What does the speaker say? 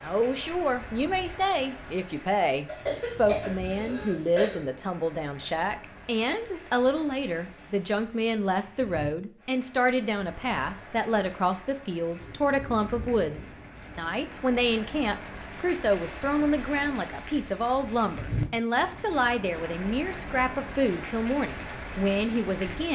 "Oh, sure, you may stay, if you pay," spoke the man who lived in the tumble-down shack. And a little later, the junk man left the road and started down a path that led across the fields toward a clump of woods. Nights, when they encamped, Crusoe was thrown on the ground like a piece of old lumber and left to lie there with a mere scrap of food till morning, when he was again